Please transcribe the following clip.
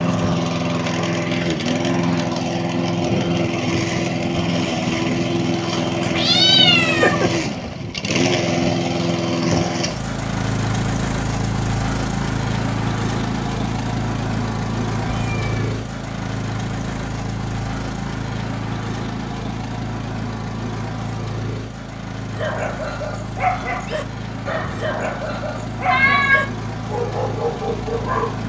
(no speech)